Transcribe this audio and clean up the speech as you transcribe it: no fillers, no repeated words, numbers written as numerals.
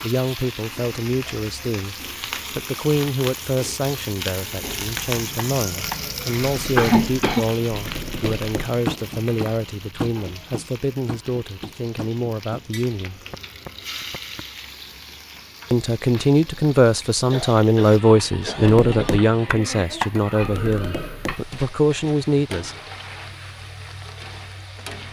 The young people felt a mutual esteem, but the Queen, who at first sanctioned their affection, changed her mind, and Monsieur the Duc d'Orléans, who had encouraged the familiarity between them, has forbidden his daughter to think any more about the union. Winter continued to converse for some time in low voices, in order that the young princess should not overhear them, but the precaution was needless.